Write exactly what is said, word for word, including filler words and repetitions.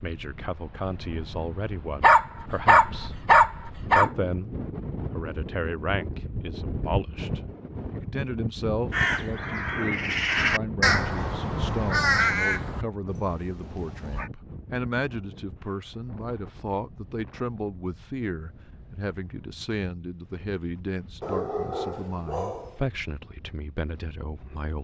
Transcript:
Major Cavalcanti is already one, perhaps. But then, hereditary rank is abolished. He contented himself with collecting twigs, fine branches, and stones in order to cover the body of the poor tramp. An imaginative person might have thought that they trembled with fear at having to descend into the heavy, dense darkness of the mine. Affectionately to me, Benedetto, my old